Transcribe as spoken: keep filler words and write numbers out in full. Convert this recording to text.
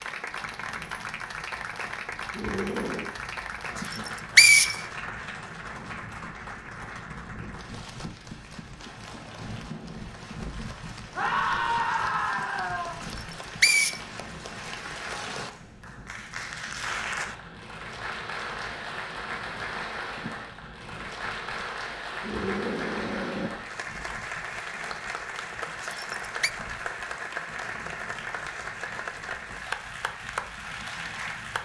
(no speech)